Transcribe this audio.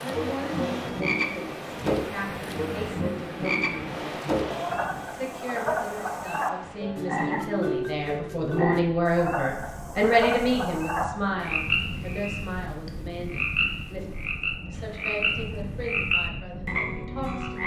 Of seeing Mr. Tilney there before the morning were over, and ready to meet him with a smile, but no smile was demanded. Such very particular friend of my brother who talks to me